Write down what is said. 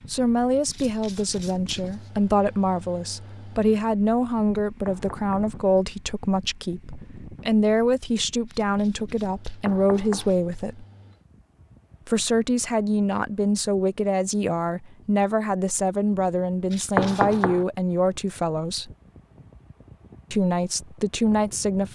Sir Melias beheld this adventure, and thought it marvellous, but he had no hunger, but of the crown of gold he took much keep. And therewith he stooped down and took it up, and rode his way with it. For certes had ye not been so wicked as ye are, never had the 7 brethren been slain by you and your 2 fellows. 2 knights. The 2 knights signify